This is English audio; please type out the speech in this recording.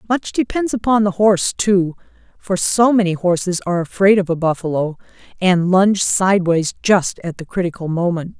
Much depends upon the horse, too, for so many horses are afraid of a buffalo and lunge sideways just at the critical moment.